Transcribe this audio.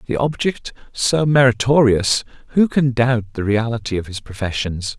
The object so meritorious, who can doubt the reality of his professions?